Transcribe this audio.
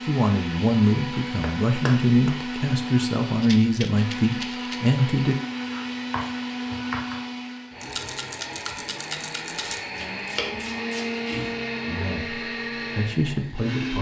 She wanted in one move to come rushing to me, to cast herself on her knees at my feet, and to declare that she should play the part